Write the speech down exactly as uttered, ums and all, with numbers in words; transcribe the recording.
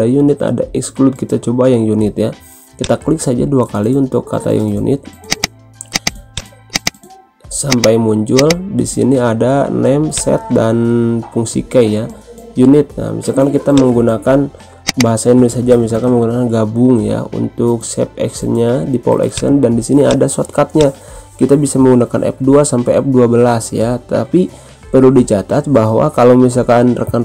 unit ada exclude, kita coba yang unit ya. Kita klik saja dua kali untuk kata yang unit sampai muncul. Di sini ada name, set, dan fungsi key ya. Unit, nah misalkan kita menggunakan bahasa Indonesia saja, misalkan menggunakan gabung ya untuk save actionnya di poll action, dan di sini ada shortcutnya. Kita bisa menggunakan F dua sampai F dua belas ya, tapi perlu dicatat bahwa kalau misalkan rekan